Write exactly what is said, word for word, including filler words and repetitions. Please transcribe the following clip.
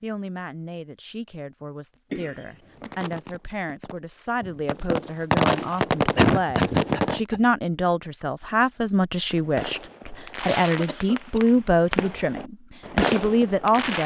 The only matinee that she cared for was the theater, and as her parents were decidedly opposed to her going often to the play, she could not indulge herself half as much as she wished. Had added a deep blue bow to the trimming, and she believed that altogether